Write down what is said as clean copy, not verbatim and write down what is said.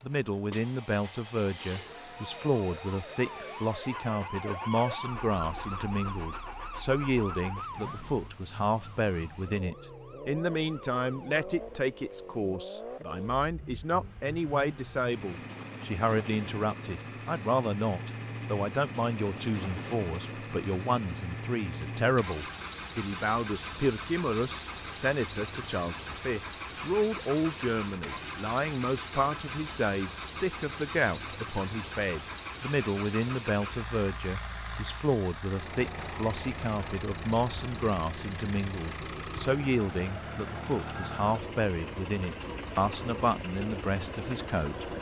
The middle, within the belt of verdure, was floored with a thick flossy carpet of moss and grass intermingled, so yielding that the foot was half buried within it. In the meantime, let it take its course. Thy mind is not any way disabled. She hurriedly interrupted. I'd rather not, though I don't mind your 2s and 4s, but your 1s and 3s are terrible. Ilibaldus Pircimurus, senator to Charles V, ruled all Germany, lying most part of his days sick of the gout upon his bed. The middle, within the belt of verdure, was floored with a thick flossy carpet of moss and grass intermingled, so yielding that the foot was half buried within it. Fasten a button in the breast of his coat,